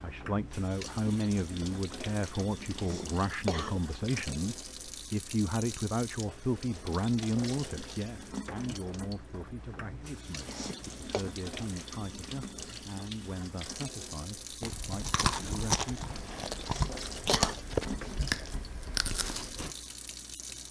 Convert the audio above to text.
I should like to know how many of you would care for what you call rational conversation if you had it without your filthy brandy and water, yes, and your more filthy tobacco smoke. Serve the atonement price of justice, and when that's satisfied, it's like the rest.